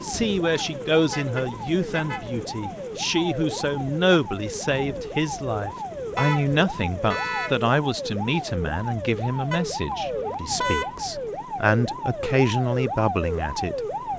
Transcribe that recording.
See where she goes in her youth and beauty, she who so nobly saved his life." "I knew nothing but that I was to meet a man and give him a message," he speaks, and occasionally bubbling at it.